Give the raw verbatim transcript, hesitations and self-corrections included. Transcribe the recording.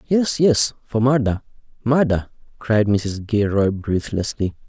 "Yes, yes, for murder, murder," cried Missus Gilroy breathlessly.